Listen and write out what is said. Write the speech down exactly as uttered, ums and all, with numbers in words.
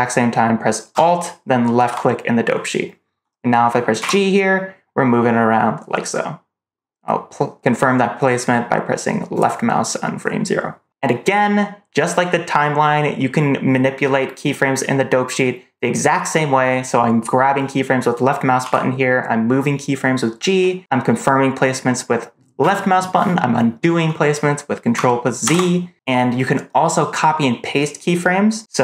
At the same time, press Alt, then left click in the dope sheet. And now if I press G here, we're moving around like so. I'll confirm that placement by pressing left mouse on frame zero. And again, just like the timeline, you can manipulate keyframes in the dope sheet the exact same way. So I'm grabbing keyframes with left mouse button here. I'm moving keyframes with G. I'm confirming placements with left mouse button. I'm undoing placements with Control plus Z. And you can also copy and paste keyframes. So